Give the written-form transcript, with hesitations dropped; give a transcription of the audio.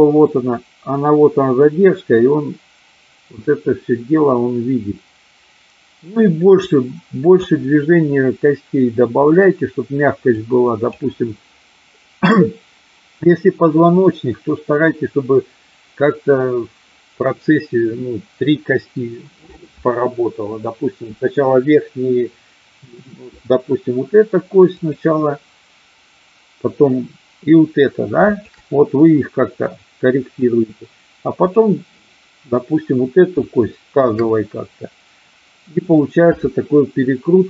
Вот она вот задержка, и он вот это все дело он видит. Ну и больше движения костей добавляйте, чтобы мягкость была. Допустим, если позвоночник, то старайтесь, чтобы как-то в процессе 3 кости поработало. Допустим, сначала верхние, допустим, вот эта кость сначала, потом и вот это, да? Вот вы их как-то корректируете. А потом, допустим, вот эту кость сказывай как-то. И получается такой перекрут.